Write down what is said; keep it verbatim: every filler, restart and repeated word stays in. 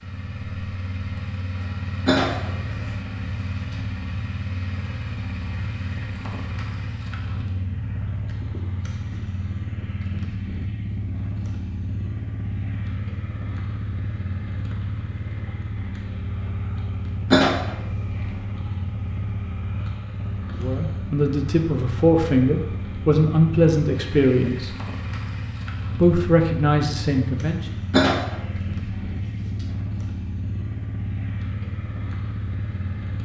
Under the tip of a forefinger was an unpleasant experience. Both recognize the same convention.